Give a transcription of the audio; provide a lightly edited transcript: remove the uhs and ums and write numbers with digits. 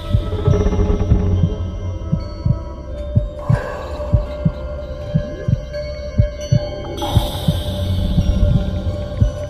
(no speech)